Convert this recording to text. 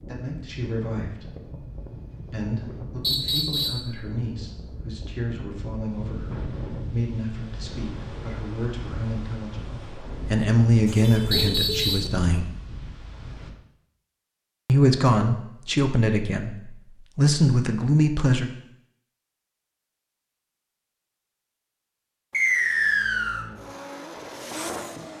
At length she revived, and, looking feebly up at her niece, whose tears were falling over her, made an effort to speak, but her words were unintelligible, and Emily again apprehended she was dying. When he was gone, she opened it again, listened with a gloomy pleasure.